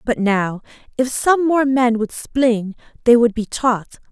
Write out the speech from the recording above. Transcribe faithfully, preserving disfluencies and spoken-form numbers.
But now, if some more men would spling, they would be taught,